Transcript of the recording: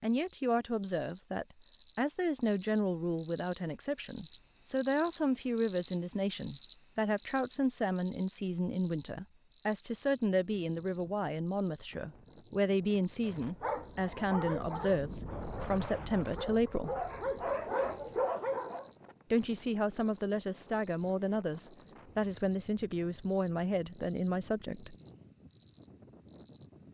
And yet you are to observe that, as there is no general rule without an exception, so there are some few rivers in this nation that have trouts and salmon in season in winter, as 'tis certain there be in the river Wye in Monmouthshire, where they be in season, as Camden observes, from September till April. Don't you see how some of the letters stagger more than others? That is when this interview is more in my head than in my subject.